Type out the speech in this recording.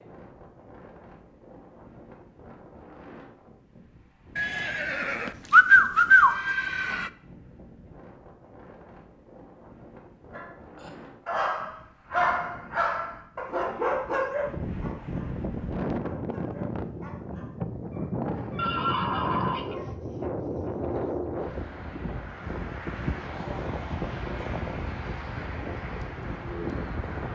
(no speech)